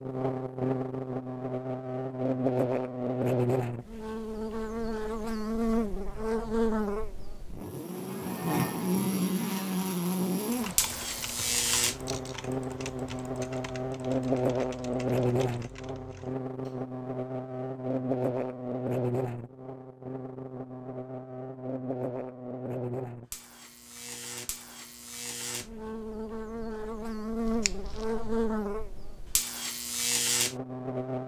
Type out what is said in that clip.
(no speech)